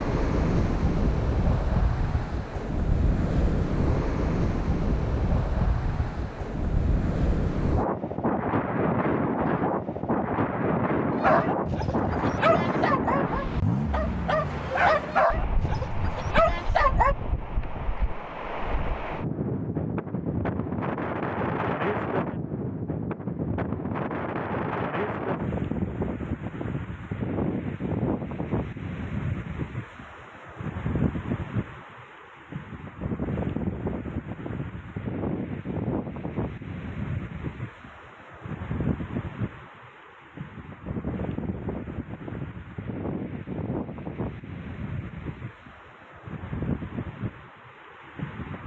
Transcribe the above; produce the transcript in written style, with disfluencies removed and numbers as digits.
(no speech)